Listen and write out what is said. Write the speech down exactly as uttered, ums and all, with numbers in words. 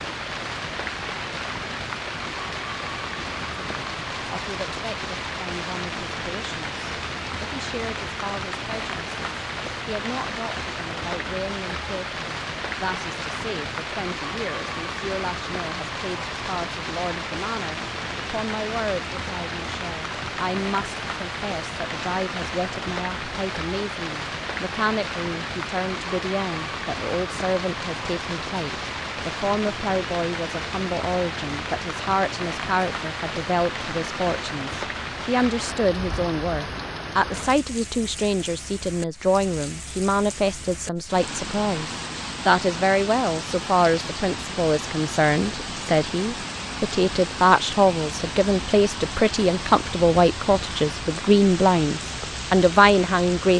As we'd expect from one of his parishioners, if he shared his father's prejudices, he had not adopted them without weighing them carefully. That is to say, for twenty years, Monsieur Lachenel has played the part of Lord of the Manor. Upon my word, replied Michel, I must confess that the drive has whetted my appetite amazingly. Mechanically, he turned to Bidiane, but the old servant had taken flight. The former ploughboy was of humble origin, but his heart and his character had developed with his fortunes. He understood his own worth. At the sight of the two strangers seated in his drawing-room, he manifested some slight surprise. That is very well, so far as the principal is concerned, said he. The tated thatched hovels had given place to pretty and comfortable white cottages with green blinds, and a vine hung gracefully